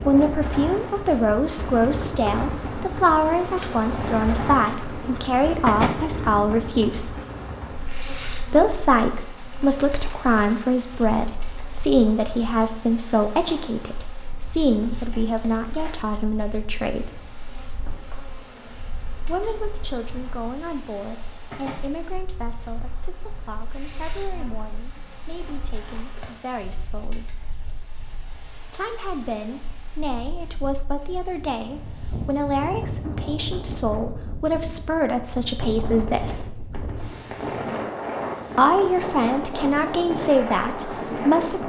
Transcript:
When the perfume of the rose grows stale, the flower is at once thrown aside, and carried off as foul refuse. Bill Sikes must look to crime for his bread, seeing that he has been so educated, seeing that we have not yet taught him another trade. Women with children going on board an emigrant vessel at 6 o'clock on February morning may be taken very slowly. Time had been, nay, it was but the other day, when Alaric's impatient soul would have spurred at such a pace as this. I, your friend, cannot gainsay that, must